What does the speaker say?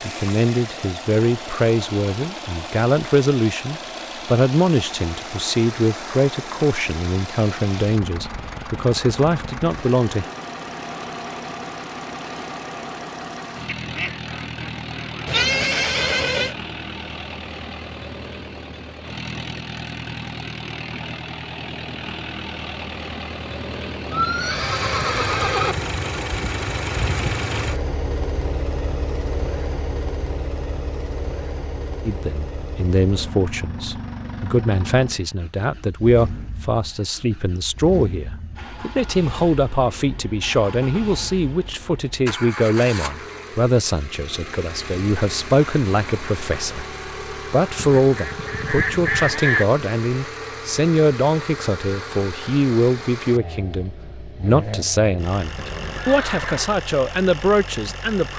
He commended his very praiseworthy and gallant resolution, but admonished him to proceed with greater caution in encountering dangers, because his life did not belong to him. Them in their misfortunes. The good man fancies, no doubt, that we are fast asleep in the straw here. But let him hold up our feet to be shod, and he will see which foot it is we go lame on. Brother Sancho, said Carrasco, you have spoken like a professor. But for all that, put your trust in God and in Señor Don Quixote, for he will give you a kingdom, not to say an island. What have Casacho and the brooches and the